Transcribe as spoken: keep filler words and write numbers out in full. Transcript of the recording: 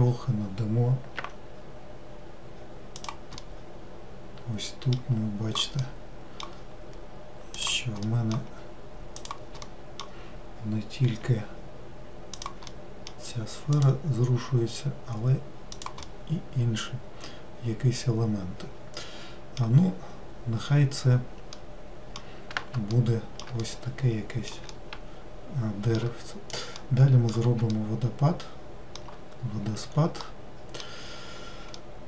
Трохи надамо. Ось тут ми бачите, що в мене не тільки ця сфера зрушується, але і інші якісь елементи. А ну, нехай це буде ось таке якесь деревце. Далі ми зробимо водопад, водоспад.